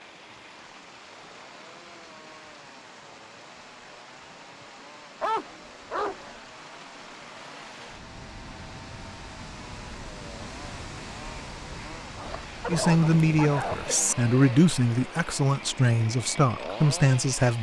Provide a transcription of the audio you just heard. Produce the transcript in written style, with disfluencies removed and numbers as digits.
Increasing the mediocre and reducing the excellent strains of stock. Circumstances have